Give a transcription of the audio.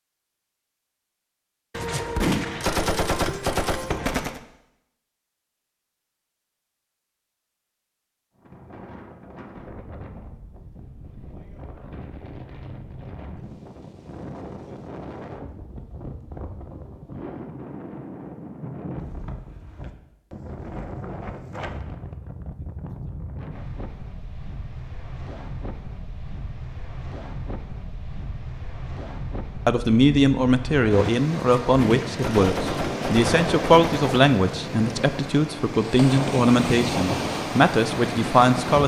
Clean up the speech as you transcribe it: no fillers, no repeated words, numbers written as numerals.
Out of the medium or material in or upon which it works. The essential qualities of language and its aptitude for contingent ornamentation, matters which define scholarly